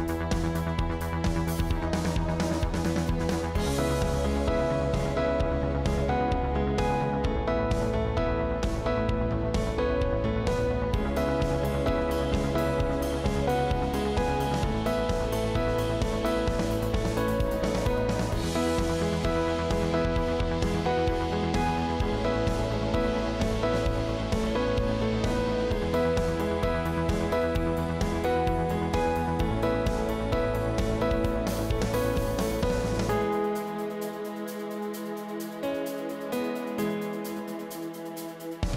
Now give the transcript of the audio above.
(no speech)